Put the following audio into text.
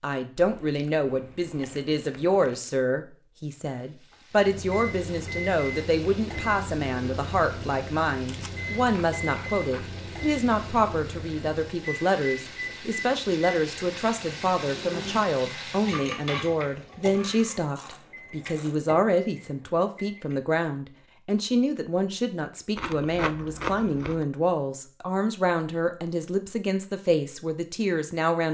"I don't really know what business it is of yours, sir," he said, "but it's your business to know that they wouldn't pass a man with a heart like mine. One must not quote it. It is not proper to read other people's letters, especially letters to a trusted father from a child only and adored." Then she stopped, because he was already some 12 feet from the ground, and she knew that one should not speak to a man who was climbing ruined walls. Arms round her and his lips against the face where the tears now ran